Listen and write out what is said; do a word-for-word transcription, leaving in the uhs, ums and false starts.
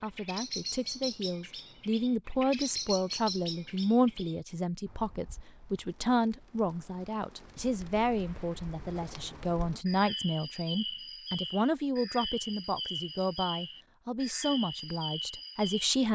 After that they took to their heels, leaving the poor despoiled traveller looking mournfully at his empty pockets, which were turned wrong side out. It is very important that the letter should go on tonight's mail train, and if one of you will drop it in the box as you go by, I'll be so much obliged. As if she had